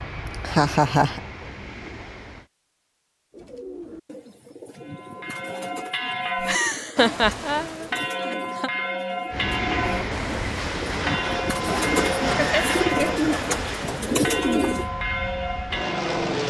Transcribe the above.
Hahaha.